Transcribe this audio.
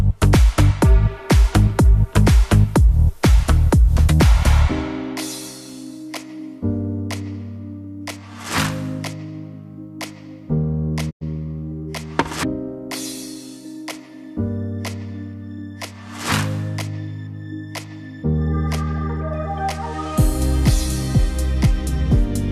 (no speech)